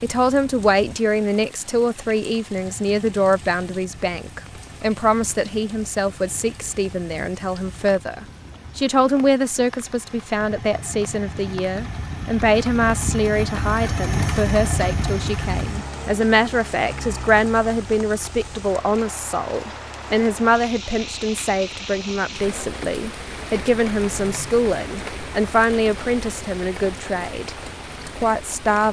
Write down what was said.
He told him to wait during the next 2 or 3 evenings near the door of Boundary's bank, and promised that he himself would seek Stephen there and tell him further. She told him where the circus was to be found at that season of the year, and bade him ask Sleary to hide him, for her sake, till she came. As a matter of fact, his grandmother had been a respectable, honest soul, and his mother had pinched and saved to bring him up decently, had given him some schooling, and finally apprenticed him in a good trade. Quite starving